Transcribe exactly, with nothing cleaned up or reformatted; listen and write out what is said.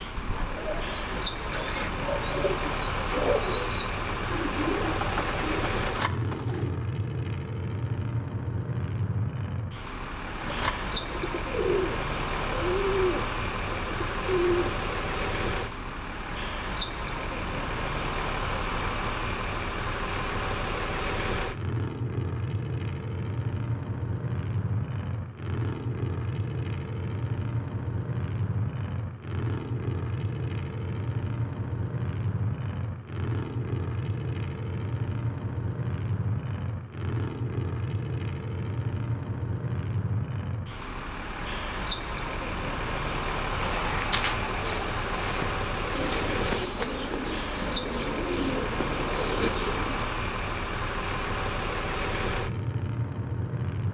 (no speech)